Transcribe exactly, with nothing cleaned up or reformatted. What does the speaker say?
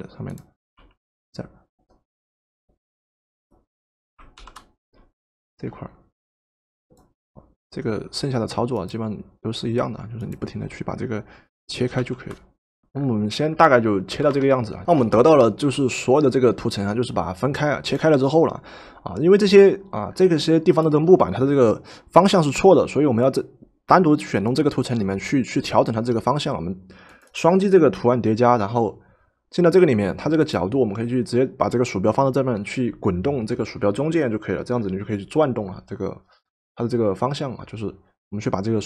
上面的这儿这块儿，这个剩下的操作基本上都是一样的，就是你不停的去把这个切开就可以了。我们先大概就切到这个样子啊。那我们得到了就是所有的这个图层啊，就是把它分开啊，切开了之后了啊，因为这些啊这个些地方的这个木板它的这个方向是错的，所以我们要这单独选中这个图层里面去去调整它这个方向。我们双击这个图案叠加，然后进到这个里面，它这个角度我们可以去直接把这个鼠标放到这边去滚动这个鼠标中间就可以了，这样子你就可以去转动啊这个它的这个方向啊，就是我们去把这个